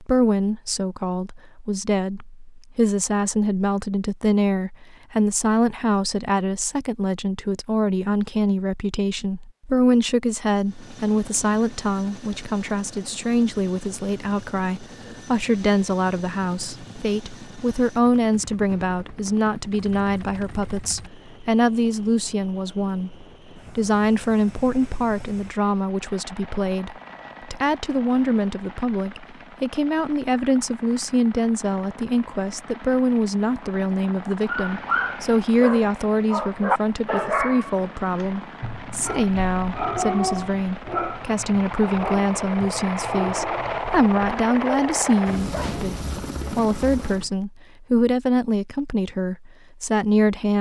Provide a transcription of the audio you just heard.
Berwin, so-called, was dead. His assassin had melted into thin air, and the silent house had added a second legend to its already uncanny reputation. Berwin shook his head, and with a silent tongue, which contrasted strangely with his late outcry, ushered Denzel out of the house. Fate, with her own ends to bring about, is not to be denied by her puppets, and of these Lucien was one, designed for an important part in the drama which was to be played. To add to the wonderment of the public, it came out in the evidence of Lucien Denzel at the inquest that Berwin was not the real name of the victim, so here the authorities were confronted with a threefold problem. "Say now," said Mrs. Vrain, casting an approving glance on Lucien's face, "I'm right down glad to see you," while a third person, who had evidently accompanied her, sat near at hand